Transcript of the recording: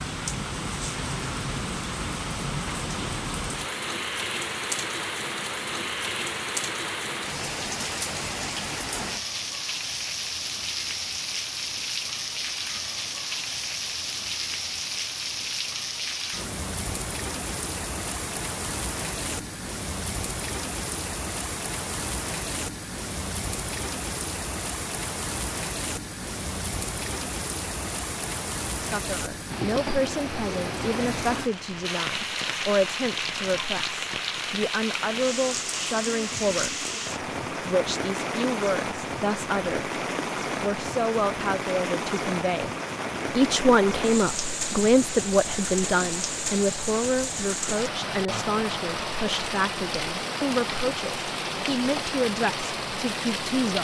No person present even affected to deny, or attempt to repress, the unutterable, shuddering horror, which these few words, thus uttered, were so well calculated to convey. Each one came up, glanced at what had been done, and with horror, reproach, and astonishment pushed back again. In reproaches he meant to address to Kutuzov,